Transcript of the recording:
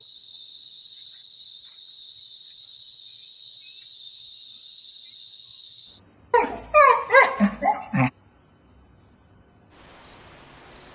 (no speech)